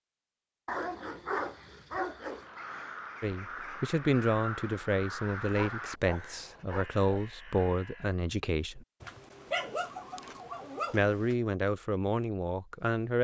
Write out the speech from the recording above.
3. We should be drawn to defray some of the late expense of our clothes, board and education. Melbury went out for a morning walk and her